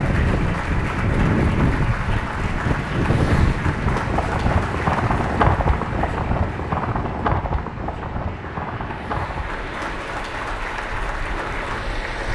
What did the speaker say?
(no speech)